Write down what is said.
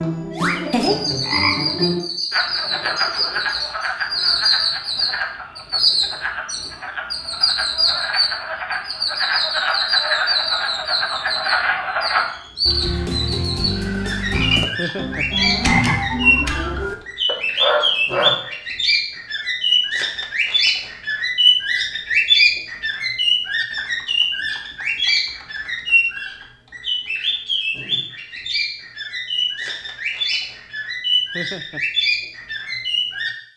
(no speech)